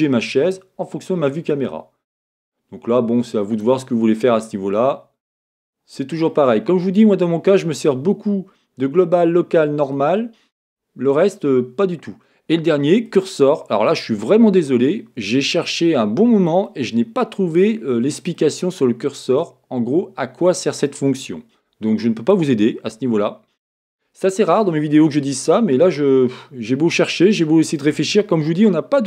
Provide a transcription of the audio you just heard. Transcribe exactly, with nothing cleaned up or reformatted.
ma chaise en fonction de ma vue caméra. Donc là, bon, c'est à vous de voir ce que vous voulez faire à ce niveau-là. C'est toujours pareil. Comme je vous dis, moi dans mon cas, je me sers beaucoup de global, local, normal. Le reste, euh, pas du tout. Et le dernier, cursor. Alors là, je suis vraiment désolé. J'ai cherché un bon moment et je n'ai pas trouvé euh, l'explication sur le cursor. En gros, à quoi sert cette fonction. Donc je ne peux pas vous aider à ce niveau-là. C'est assez rare dans mes vidéos que je dise ça, mais là, j'ai beau chercher, j'ai beau essayer de réfléchir. Comme je vous dis, on n'a pas de